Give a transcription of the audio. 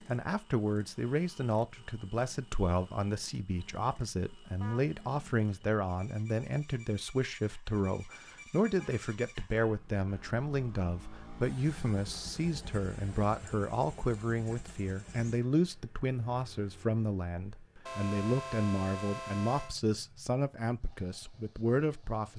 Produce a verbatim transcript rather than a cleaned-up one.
and afterwards they raised an altar to the Blessed Twelve on the sea beach opposite, and laid offerings thereon, and then entered their swift to row. Nor did they forget to bear with them a trembling dove, but Euphemus seized her and brought her all quivering with fear, and they loosed the twin hawsers from the land. And they looked and marveled, and Mopsus, son of Ampycus, with word of prophecy